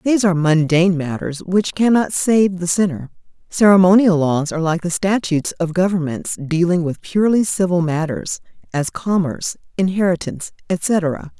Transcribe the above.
These are mundane matters which cannot save the sinner. Ceremonial laws are like the statutes of governments dealing with purely civil matters, as commerce, inheritance, etc.